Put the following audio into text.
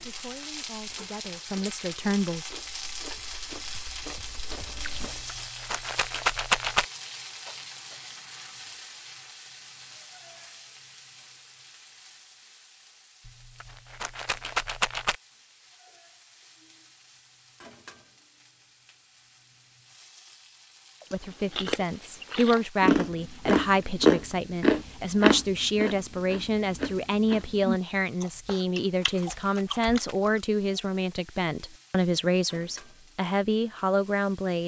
Recording all together from Mr. Turnbull. With her 50 cents, he worked rapidly at a high pitch of excitement, as much through sheer desperation as through any appeal inherent in the scheme either to his common sense or to his romantic bent. One of his razors, a heavy, hollow-ground blade,